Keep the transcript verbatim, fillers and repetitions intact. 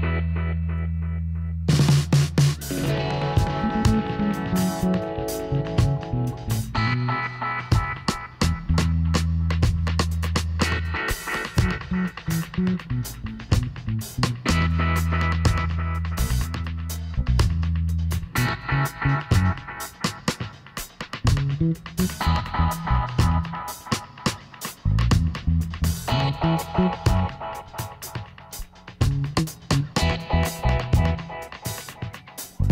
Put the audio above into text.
(no speech)